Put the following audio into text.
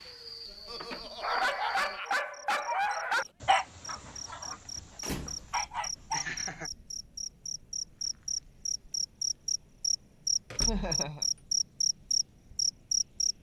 (no speech)